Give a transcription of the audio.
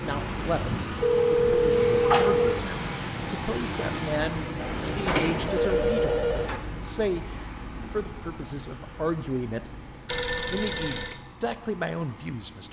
Now let us, this is a third reason, suppose that man to be engaged as our leader. Say, for the purposes of arguing it may be exactly my own views, Mr.